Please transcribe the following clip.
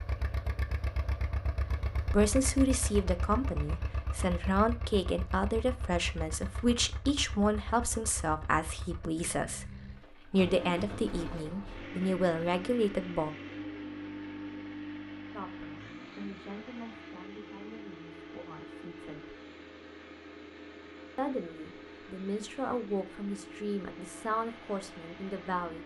Persons who receive the company send round cake and other refreshments, of which each one helps himself as he pleases. Near the end of the evening, in a well-regulated ball, and gentlemen stand behind the ladies who are seated. Suddenly, the minstrel awoke from his dream at the sound of horsemen in the valley